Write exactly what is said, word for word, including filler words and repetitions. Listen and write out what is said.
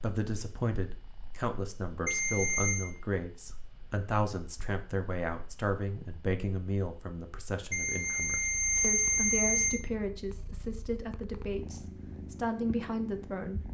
of the disappointed countless numbers filled unknown graves and thousands tramped their way out starving and begging a meal from the procession of incomers. And the heirs to peerages assisted at the debates, standing behind the throne,